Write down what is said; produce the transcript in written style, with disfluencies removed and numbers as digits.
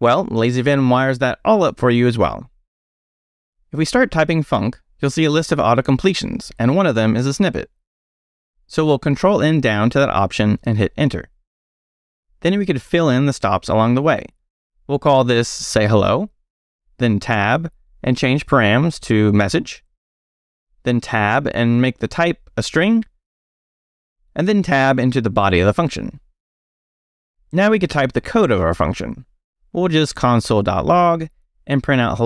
Well, LazyVim wires that all up for you as well. If we start typing func, you'll see a list of auto-completions, and one of them is a snippet. So we'll Control-N down to that option and hit Enter. Then we could fill in the stops along the way. We'll call this say hello, then tab, and change params to message, then tab and make the type a string, and then tab into the body of the function. Now we could type the code of our function. We'll just console.log and print out hello.